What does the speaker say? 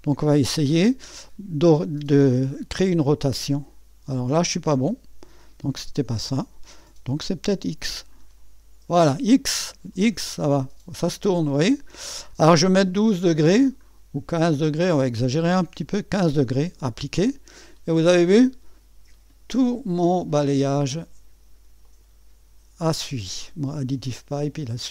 Donc on va essayer de créer une rotation. Alors là, je suis pas bon. Donc c'était pas ça. Donc c'est peut-être X. Voilà, X, ça va. Ça se tourne, vous voyez. Alors je vais mettre 12 degrés, ou 15 degrés, on va exagérer un petit peu, 15 degrés appliqués. Et vous avez vu, tout mon balayage a suivi. Mon additive pipe, il a suivi.